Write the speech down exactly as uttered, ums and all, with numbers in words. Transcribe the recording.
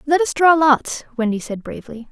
Let us draw lots, Wendy said bravely.